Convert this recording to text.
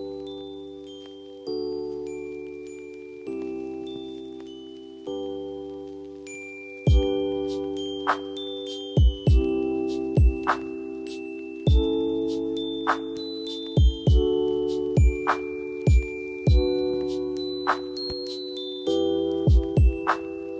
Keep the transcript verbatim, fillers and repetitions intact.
(no speech)